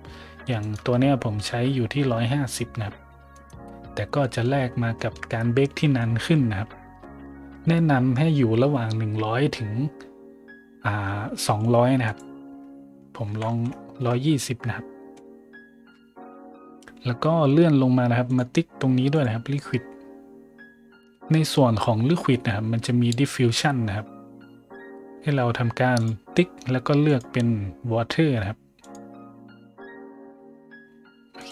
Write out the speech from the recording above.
อย่างตัวนี้ผมใช้อยู่ที่150นะครับแต่ก็จะแลกมากับการเบคที่นานขึ้นนะครับแนะนำให้อยู่ระหว่าง100ถึง200นะครับผมลอง120นะครับแล้วก็เลื่อนลงมานะครับมาติ๊กตรงนี้ด้วยนะครับ Liquid ในส่วนของ Liquid นะครับมันจะมี Diffusion นะครับให้เราทำการติ๊กแล้วก็เลือกเป็น Water นะครับโอเค